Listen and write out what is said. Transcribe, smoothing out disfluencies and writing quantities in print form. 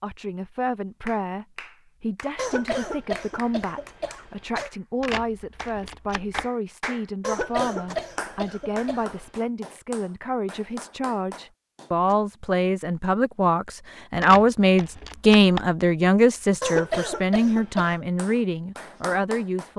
Uttering a fervent prayer, he dashed into the thick of the combat, attracting all eyes at first by his sorry steed and rough armour, and again by the splendid skill and courage of his charge. Balls, plays, and public walks, and always made game of their youngest sister for spending her time in reading or other useful